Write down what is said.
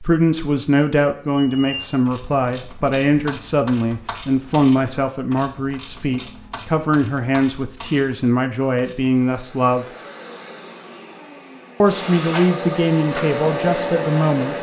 Prudence was no doubt going to make some reply, but I entered suddenly and flung myself at Marguerite's feet, covering her hands with tears in my joy at being thus loved. Forced me to leave the gaming table just at the moment